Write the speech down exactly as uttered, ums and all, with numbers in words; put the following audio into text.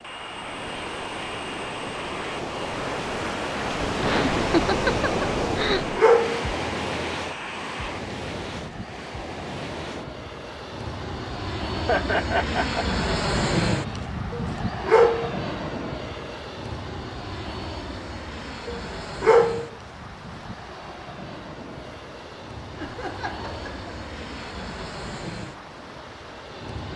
(no speech)